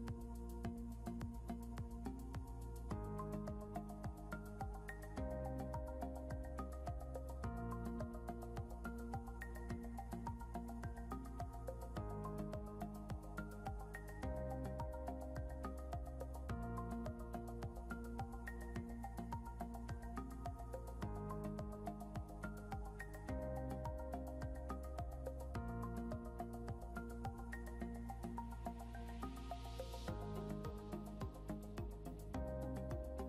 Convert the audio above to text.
(no speech)